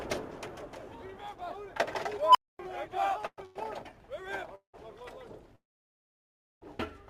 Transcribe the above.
(no speech)